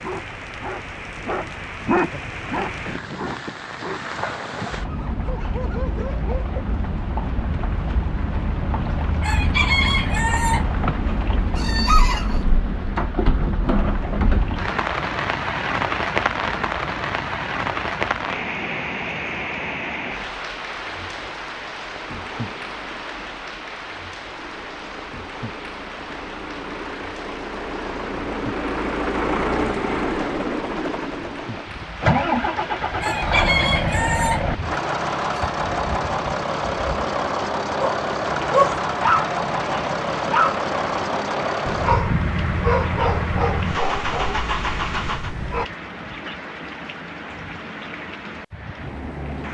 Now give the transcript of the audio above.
(no speech)